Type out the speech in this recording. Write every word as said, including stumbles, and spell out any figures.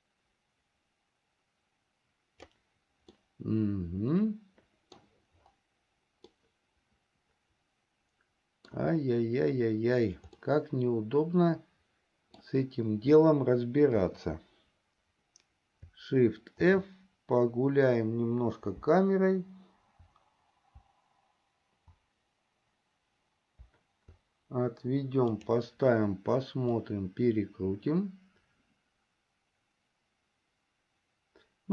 Угу. Ай-яй-яй-яй-яй. Как неудобно с этим делом разбираться. Shift F. Погуляем немножко камерой. Отведем, поставим, посмотрим, перекрутим.